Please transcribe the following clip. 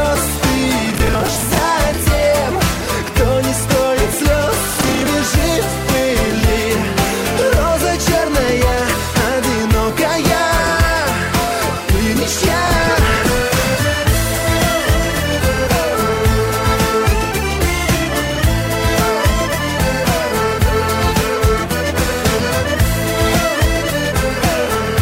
(no speech)